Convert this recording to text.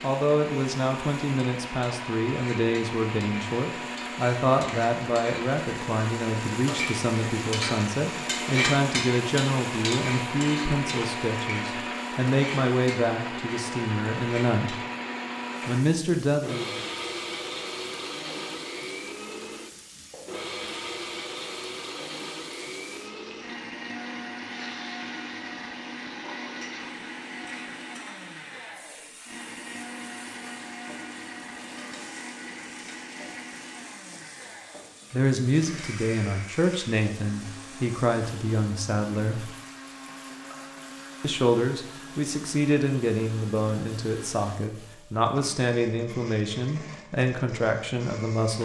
Although it was now 20 minutes past 3 and the days were getting short, I thought that by rapid climbing I could reach the summit before sunset, in time to get a general view and a few pencil sketches, and make my way back to the steamer in the night. When Mr. Dudley "There is music today in our church, Nathan," he cried to the young saddler. With his shoulders, we succeeded in getting the bone into its socket, notwithstanding the inflammation and contraction of the muscles.